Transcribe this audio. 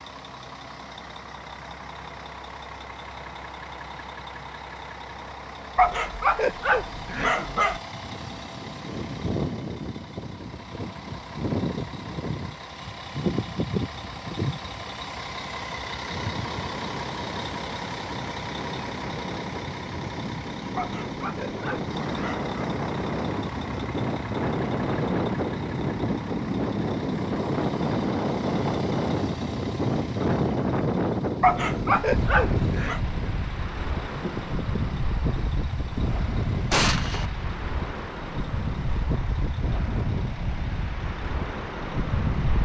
(no speech)